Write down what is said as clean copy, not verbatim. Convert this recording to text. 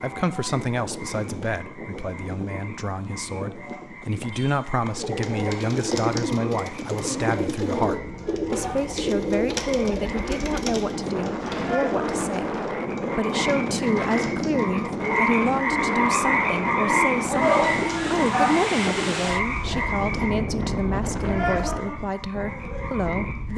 "I've come for something else besides a bed," replied the young man, drawing his sword. "And if you do not promise to give me your youngest daughter as my wife, I will stab you through the heart." His face showed very clearly that he did not know what to do, or what to say. But it showed, too, as clearly, that he longed to do something, or say something. "Oh, good morning, Mr. Wayne," she called in answer to the masculine voice that replied to her, "Hello."